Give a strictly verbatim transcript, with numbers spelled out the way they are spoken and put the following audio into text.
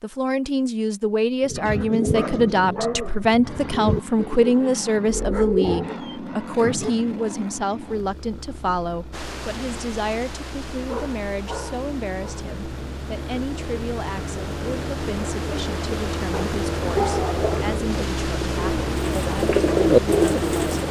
The Florentines used the weightiest arguments they could adopt to prevent the Count from quitting the service of the League, a course he was himself reluctant to follow, but his desire to conclude the marriage so embarrassed him that any trivial accident would have been sufficient to determine his course, as indeed shortly happened.